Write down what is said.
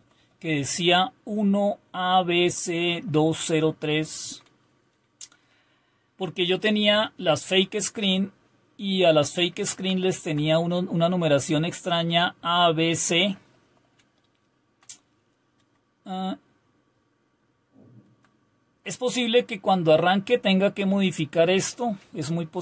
que decía 1ABC203, porque yo tenía las fake screen y a las fake screen les tenía una numeración extraña ABC. Es posible que cuando arranque tenga que modificar esto, es muy posible.